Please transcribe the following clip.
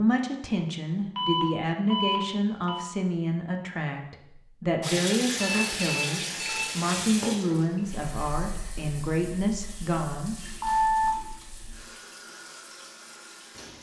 Much attention did the abnegation of Simeon attract, that various other pillars, marking the ruins of art and greatness gone,